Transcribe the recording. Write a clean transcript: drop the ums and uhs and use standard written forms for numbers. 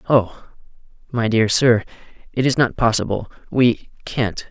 Oh, my dear sir, it is not possible. We can't.